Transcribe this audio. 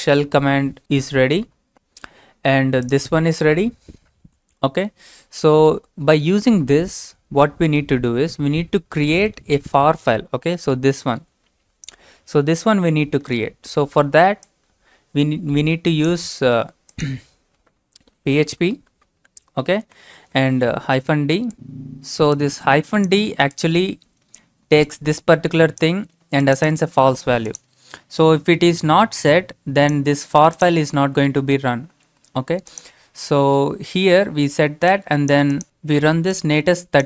shell command is ready and this one is ready. Okay, so by using this, what we need to do is we need to create a FAR file. Okay, so this one we need to create. So for that we need to use PHP, okay, and -d. So this -d actually takes this particular thing and assigns a false value. So if it is not set, then this FAR file is not going to be run. Okay, so here we set that and then we run this natus